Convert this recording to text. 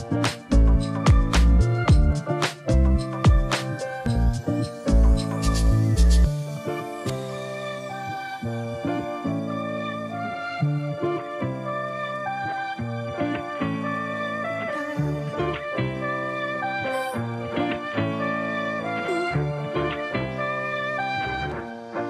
(no speech)